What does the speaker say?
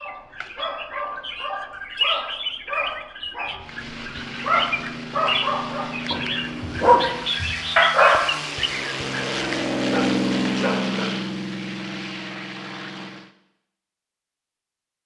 (no speech)